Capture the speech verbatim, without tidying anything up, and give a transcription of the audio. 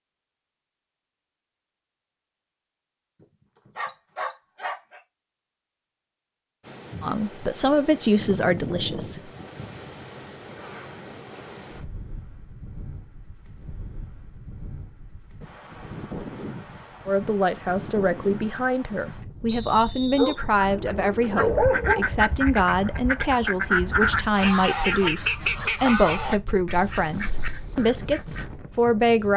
But some of its uses are delicious. Or of the lighthouse directly behind her. We have often been deprived of every hope, except in God and the casualties which time might produce, and both have proved our friends. Biscuits, four bag